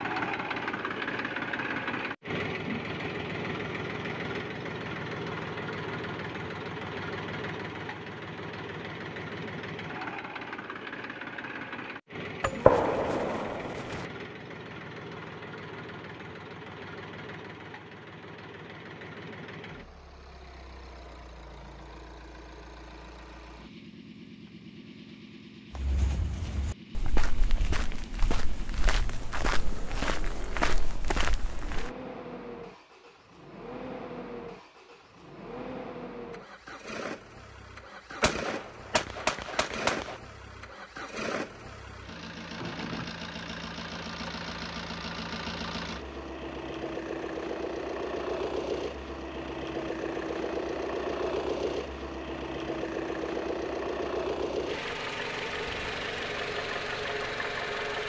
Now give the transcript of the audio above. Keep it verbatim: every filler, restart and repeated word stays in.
(no speech)